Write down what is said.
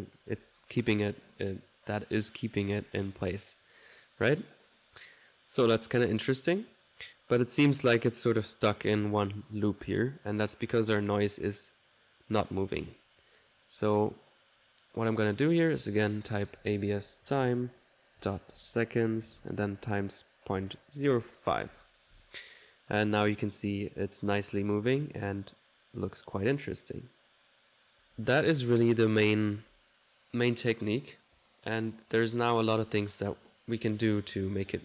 keeping it in place, right? So that's kind of interesting, but it seems like it's sort of stuck in one loop here, and that's because our noise is not moving. So what I'm going to do here is again type ABS time dot seconds and then times 0.05, and now you can see it's nicely moving and looks quite interesting. That is really the main technique, and there's now a lot of things that we can do to make it